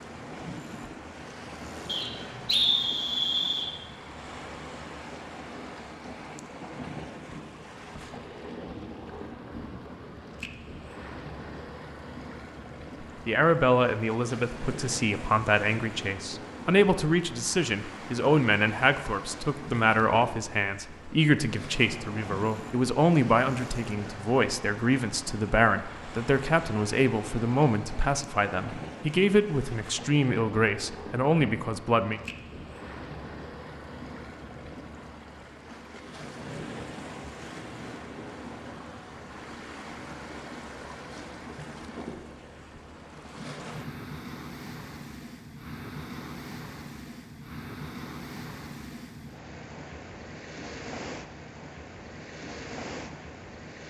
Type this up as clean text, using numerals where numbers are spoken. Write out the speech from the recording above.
The Arabella and the Elizabeth put to sea upon that angry chase. Unable to reach a decision, his own men and Hagthorpe's took the matter off his hands, eager to give chase to Rivarol. It was only by undertaking to voice their grievance to the Baron that their captain was able for the moment to pacify them. He gave it with an extreme ill grace, and only because blood made.